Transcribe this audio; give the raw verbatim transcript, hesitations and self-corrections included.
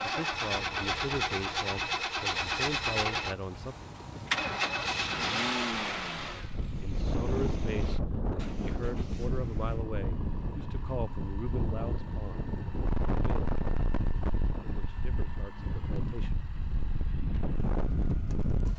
This was liquidity was was the same power that on in sonorous bass he heard a quarter of a mile away used to call from Reuben Loud's pond, the mill, from which different parts of the plantation